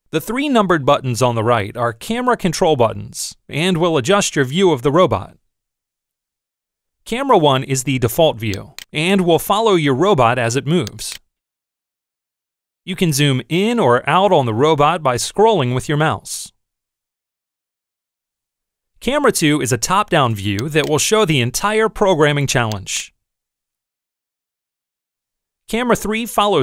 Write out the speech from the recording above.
The 3 numbered buttons on the right are camera control buttons and will adjust your view of the robot. Camera 1 is the default view and will follow your robot as it moves. You can zoom in or out on the robot by scrolling with your mouse. Camera 2 is a top-down view that will show the entire programming challenge. Camera 3 follows